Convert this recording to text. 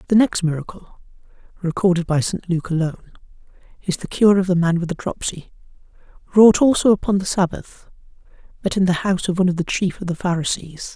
The next miracle, recorded by St. Luke alone, is the cure of the man with the dropsy, wrought also upon the Sabbath, but in the house of one of the chief of the Pharisees.